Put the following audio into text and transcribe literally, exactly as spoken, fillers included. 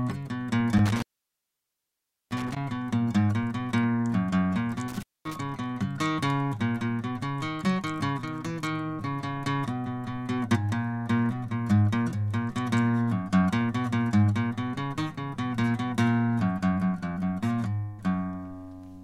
(no speech)